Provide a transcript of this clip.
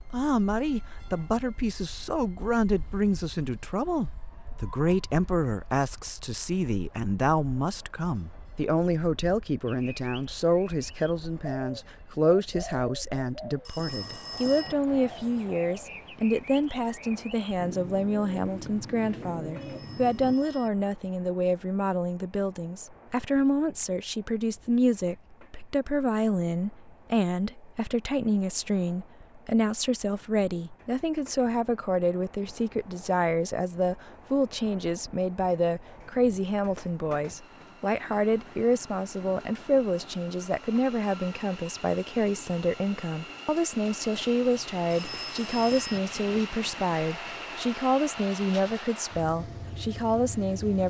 Ah, Marie, the butter piece is so grand it brings us into trouble. The great emperor asks to see thee, and thou must come." The only hotel keeper in the town sold his kettles and pans, closed his house, and departed. He lived only a few years, and it then passed into the hands of Lemuel Hamilton's grandfather, who had done little or nothing in the way of remodeling the buildings. After a moment's search she produced the music, picked up her violin, and, after tightening a string, announced herself ready. Nothing could so have accorded with their secret desires as the fool changes made by the crazy Hamilton boys. Light-hearted, irresponsible, and frivolous changes that could never have been compassed by the Careys' slender income. Called us names till she was tired, she called us names till we perspired. She called us names we never could spell, she called us names we never